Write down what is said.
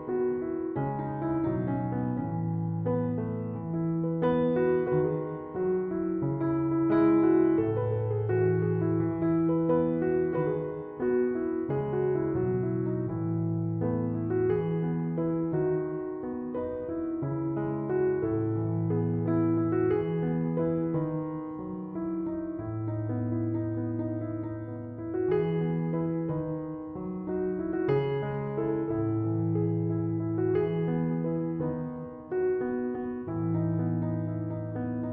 (no speech)